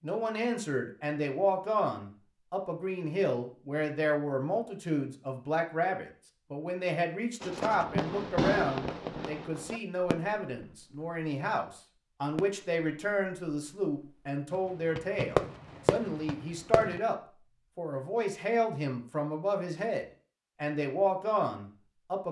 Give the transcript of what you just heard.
No one answered, and they walked on, up a green hill, where there were multitudes of black rabbits. But when they had reached the top and looked around, they could see no inhabitants, nor any house. On which they returned to the sloop and told their tale. Suddenly he started up, for a voice hailed him from above his head, and they walked on,